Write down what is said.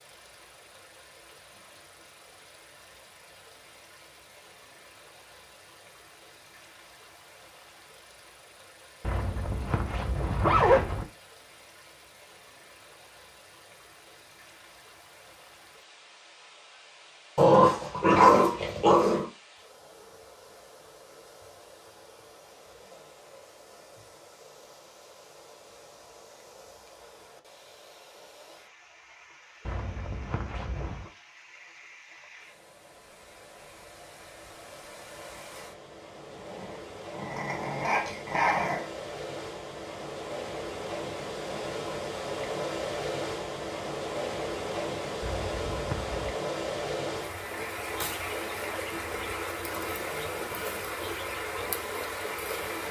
(no speech)